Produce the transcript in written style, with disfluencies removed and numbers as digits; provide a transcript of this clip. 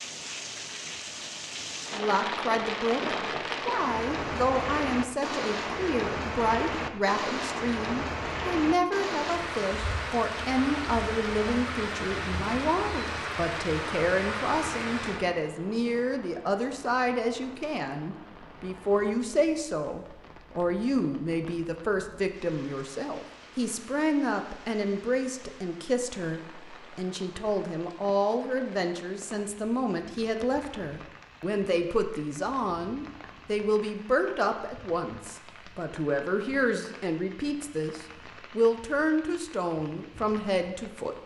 "Luck!" cried the brook. "Why, though I am such a clear, bright, rapid stream, I never have a fish or any other living creature in my water. But take care in crossing to get as near the other side as you can before you say so, or you may be the first victim yourself." He sprang up and embraced and kissed her, and she told him all her adventures since the moment he had left her. "When they put these on, they will be burnt up at once, but whoever hears and repeats this will turn to stone from head to foot."